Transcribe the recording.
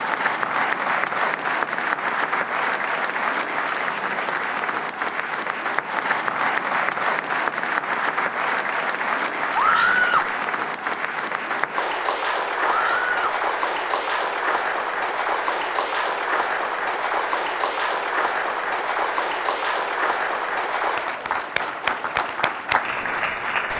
(no speech)